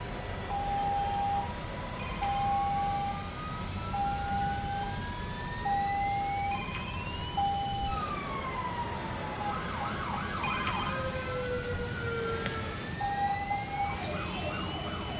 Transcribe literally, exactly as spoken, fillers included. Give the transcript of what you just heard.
(no speech)